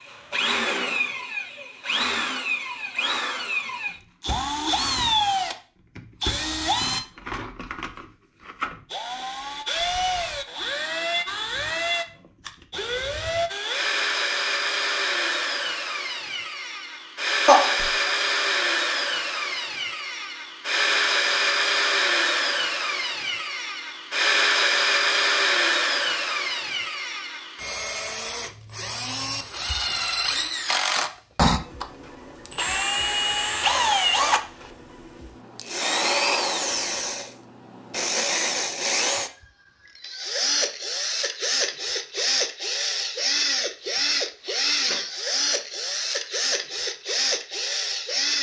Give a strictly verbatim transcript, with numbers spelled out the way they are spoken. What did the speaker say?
(no speech)